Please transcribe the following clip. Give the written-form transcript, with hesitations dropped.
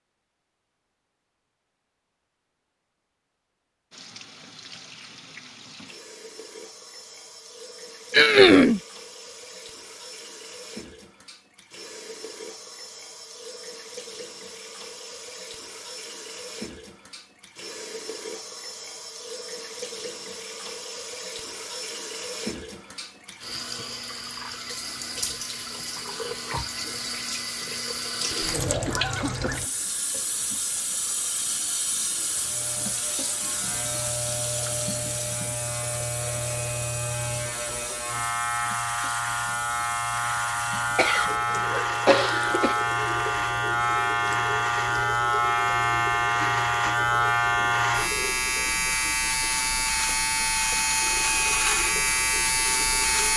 (no speech)